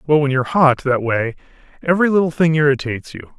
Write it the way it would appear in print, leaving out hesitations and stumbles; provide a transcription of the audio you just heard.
Well, when you're hot that way, every little thing irritates you.